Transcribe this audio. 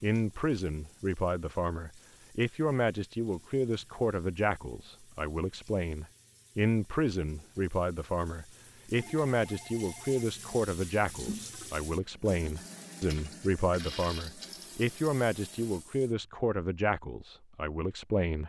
"In prison," replied the farmer. "If your majesty will clear this court of the jackals, I will explain." "In prison," replied the farmer. "If your majesty will clear this court of the jackals, I will explain." "Prison," replied the farmer. "If your majesty will clear this court of the jackals, I will explain."